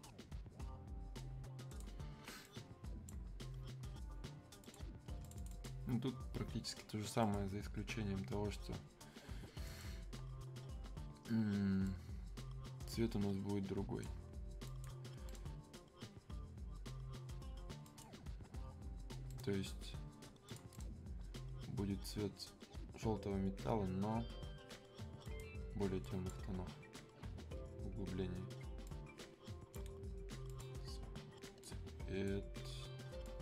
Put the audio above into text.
Ну, тут практически то же самое, за исключением того, что цвет у нас будет другой. То есть будет цвет желтого металла, но более темных тонов углубления. Цвет